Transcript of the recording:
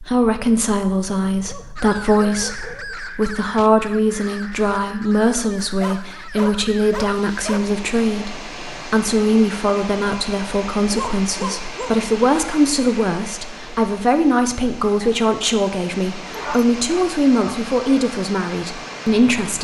How reconcile those eyes, that voice, with the hard reasoning, dry, merciless way in which he laid down axioms of trade, and serenely followed them out to their full consequences? But if the worst comes to the worst, I have a very nice pink gold which Aunt Shaw gave me, only 2 or 3 months before Edith was married. An interesting